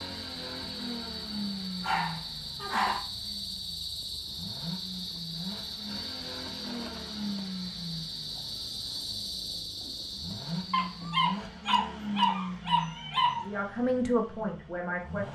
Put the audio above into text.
We are coming to a point where my question